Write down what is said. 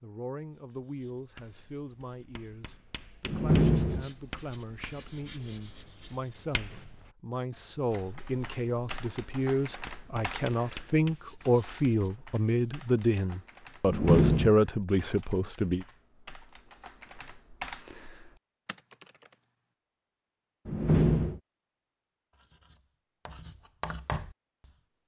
The roaring of the wheels has filled my ears. The clashing and the clamor shut me in. Myself, my soul in chaos disappears. I cannot think or feel amid the din. What was charitably supposed to be.